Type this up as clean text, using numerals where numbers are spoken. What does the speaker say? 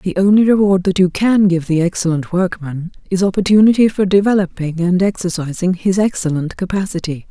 The only reward that you can give the excellent workman is opportunity for developing and exercising his excellent capacity.